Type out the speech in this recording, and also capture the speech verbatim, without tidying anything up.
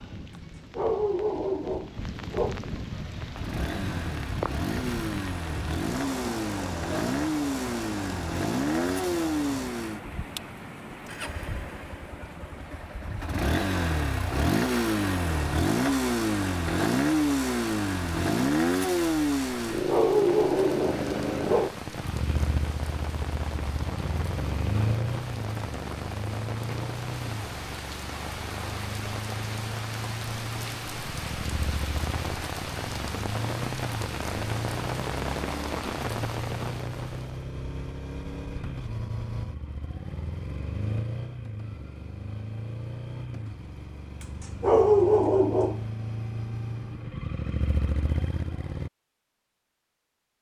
(no speech)